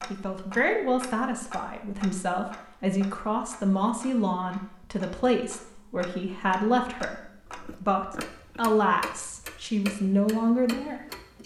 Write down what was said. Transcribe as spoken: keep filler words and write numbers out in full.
He felt very well satisfied with himself as he crossed the mossy lawn to the place where he had left her. But, alas, she was no longer there.